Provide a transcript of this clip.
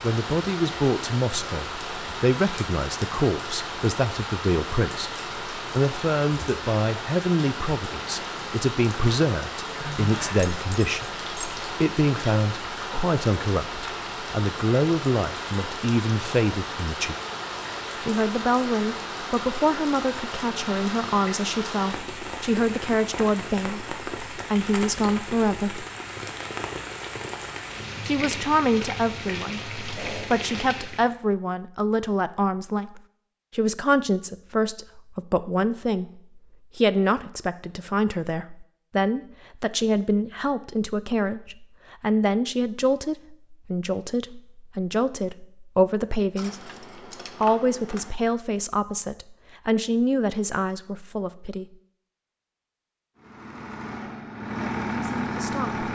When the body was brought to Moscow, they recognized the corpse as that of the real prince, and affirmed that by heavenly providence it had been preserved in its then condition, it being found quite uncorrupt, and the glow of life not even faded from the cheek. We heard the bell ring, but before her mother could catch her in her arms as she fell, she heard the carriage door bang, and he was gone forever. She was charming to everyone, but she kept everyone a little at arm's length. She was conscious at first of but one thing: he had not expected to find her there. Then that she had been helped into a carriage, and then she had jolted and jolted and jolted over the pavings, always with his pale face opposite, and she knew that his eyes were full of pity. He seemed to stop